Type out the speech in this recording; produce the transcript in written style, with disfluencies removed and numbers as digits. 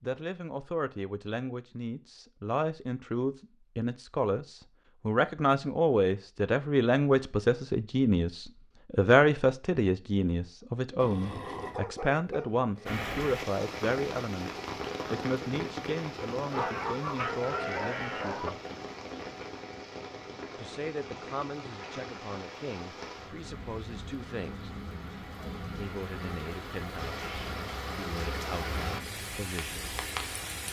That living authority which language needs lies in truth in its scholars, who, recognizing always that every language possesses a genius, a very fastidious genius of its own, expand at once and purify its very elements, which must needs change along with the changing thoughts of living people. To say that the Commons is a check upon the king presupposes two things. They voted in aid of 10,000. He would outcome division.